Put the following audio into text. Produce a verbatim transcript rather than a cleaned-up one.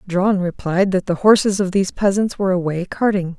Dron replied that the horses of these peasants were away carting.